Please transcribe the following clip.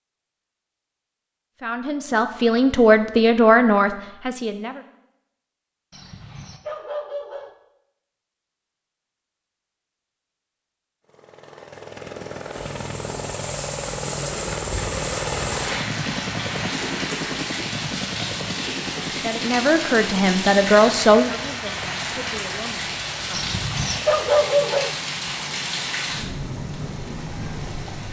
Found himself feeling toward Theodora North as he had never. That it never occurred to him that a girl so young as this one could be a woman.